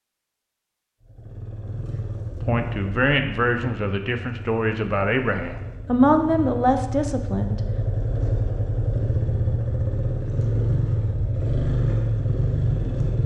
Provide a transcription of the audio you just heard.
Point to variant versions of the different stories about Abraham. Among them, the less disciplined.